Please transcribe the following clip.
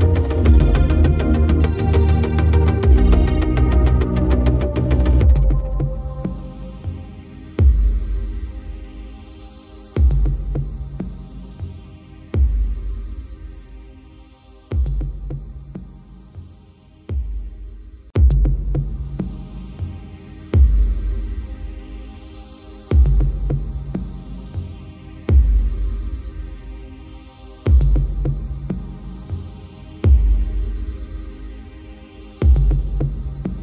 (no speech)